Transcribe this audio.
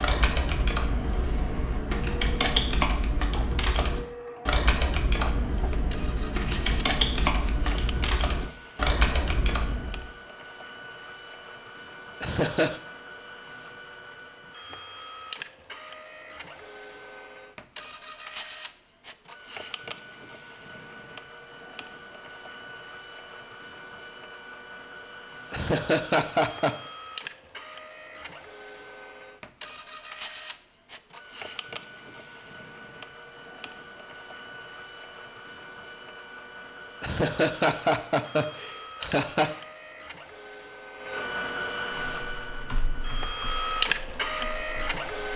(no speech)